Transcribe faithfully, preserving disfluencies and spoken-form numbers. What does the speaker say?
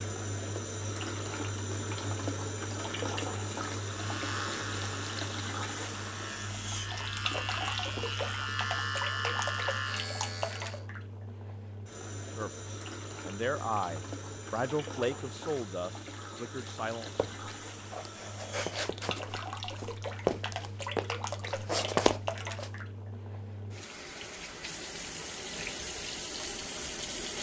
Perfect. And their eye, fragile flake of soul dust, flickered silently.